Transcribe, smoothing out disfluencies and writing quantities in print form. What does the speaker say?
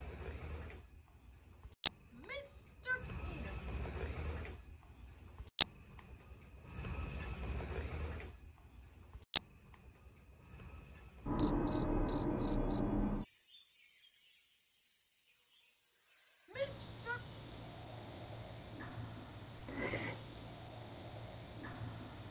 (no speech)